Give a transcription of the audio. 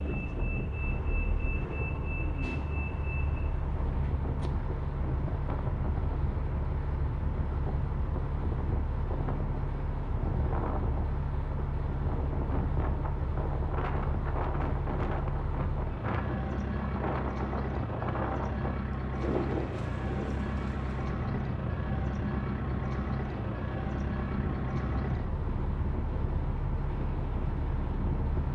(no speech)